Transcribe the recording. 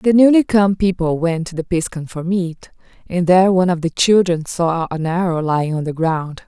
The newly come people went to the piskun for meat, and there one of the children saw an arrow lying on the ground.